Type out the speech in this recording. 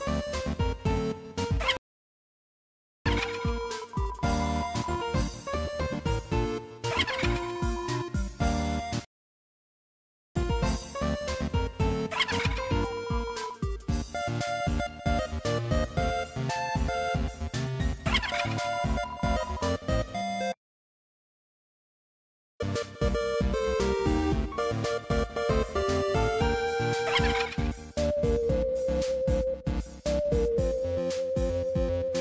(no speech)